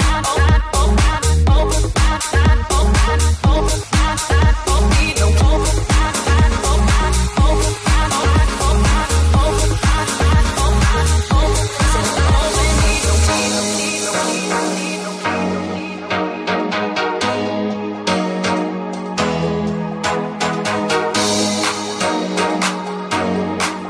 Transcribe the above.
(no speech)